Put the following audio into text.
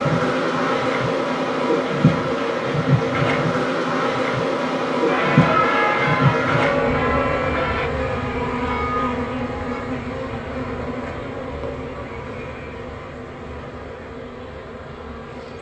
(no speech)